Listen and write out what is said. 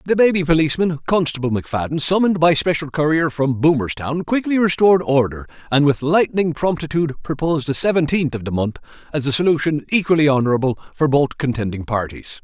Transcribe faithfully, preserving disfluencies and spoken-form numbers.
The baby policeman, Constable McFadden, summoned by special courier from Boomerstown, quickly restored order and with lightning promptitude proposed the seventeenth of the month as a solution equally honourable for both contending parties.